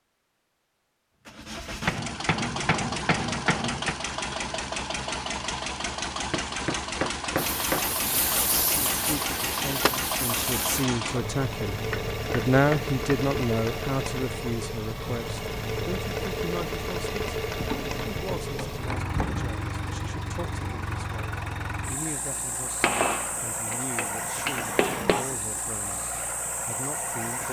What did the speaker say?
She had seemed to attack him, but now he did not know how to refuse her request. Don't you think he might be hostile? He was hesitant to James, but she should talk to him this way. He knew that he was sick, and he knew that she, all her friends, had not been